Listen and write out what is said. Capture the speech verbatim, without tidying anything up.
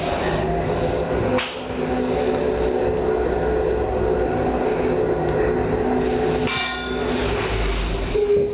(no speech)